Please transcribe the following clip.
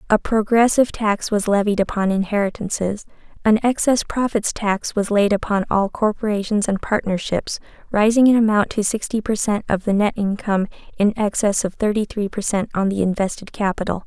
A progressive tax was levied upon inheritances. An excess profits tax was laid upon all corporations and partnerships, rising in amount to 60% of the net income in excess of 33% on the invested capital.